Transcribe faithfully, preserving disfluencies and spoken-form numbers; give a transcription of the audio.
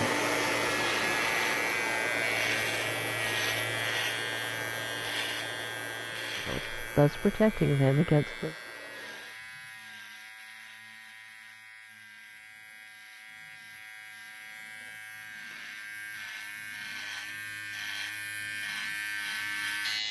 Thus protecting him against the